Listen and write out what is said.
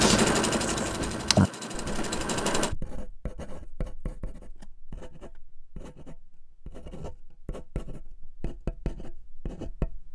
(no speech)